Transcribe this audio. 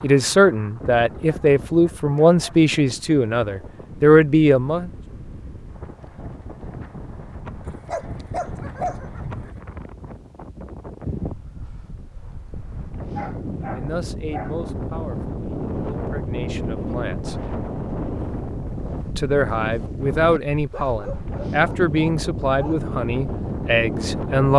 It is certain that if they flew from one species to another, there would be a much and thus aid most powerfully in the impregnation of plants to their hive without any pollen, after being supplied with honey, eggs, and larvae.